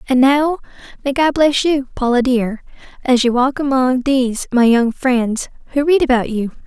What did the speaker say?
And now, may God bless you, Paula dear, as you walk among these, my young friends, who read about you.